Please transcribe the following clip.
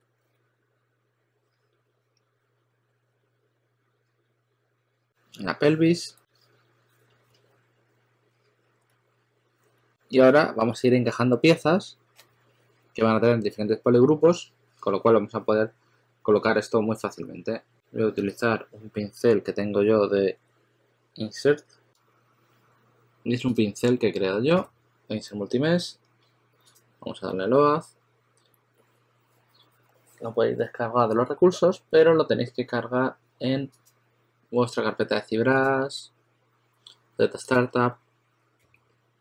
en la pelvis. Y ahora vamos a ir encajando piezas que van a tener diferentes poligrupos, con lo cual vamos a poder colocar esto muy fácilmente. Voy a utilizar un pincel que tengo yo de Insert. Es un pincel que he creado yo, de Insert Multimesh. Vamos a darle Load. No podéis descargar de los recursos, pero lo tenéis que cargar en vuestra carpeta de ZBrush, Z Startup.